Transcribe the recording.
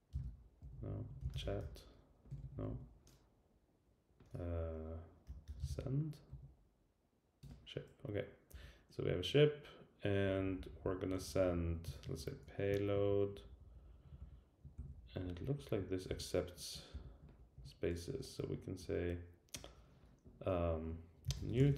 No. Chat. No. Send. Ship. Okay. So we have a ship, and we're gonna send, let's say, payload. And it looks like this accepts spaces. So we can say new